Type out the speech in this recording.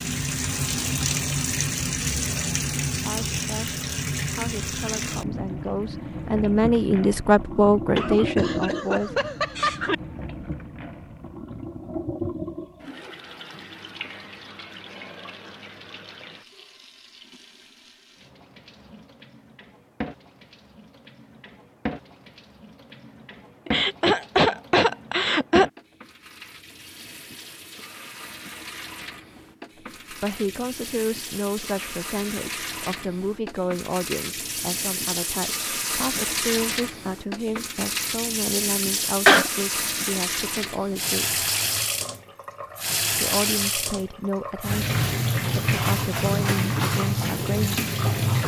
How his color comes and goes, and the many indescribable gradations of voice. But he constitutes no such percentage of the movie-going audience as some other types. Past experiences are to him as so many lemons out of which he has taken all the juice. The audience paid no attention, but to us the boiling against a grain.